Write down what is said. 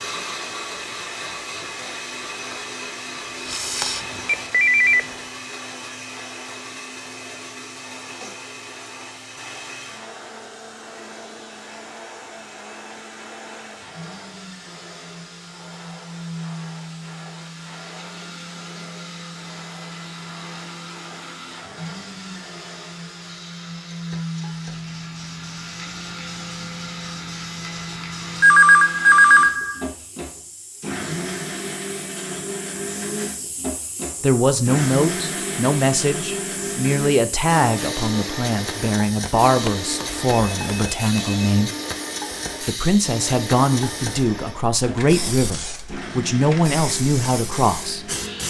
There was no note, no message, merely a tag upon the plant bearing a barbarous, foreign, or botanical name. The princess had gone with the Duke across a great river, which no one else knew how to cross.